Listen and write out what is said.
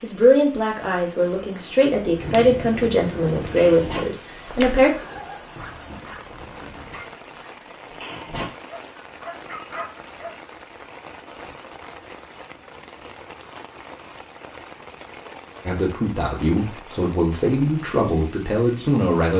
His brilliant black eyes were looking straight at the excited country gentleman with grey whiskers, and a pair... Have the truth out of you, so it will save you trouble to tell it sooner rather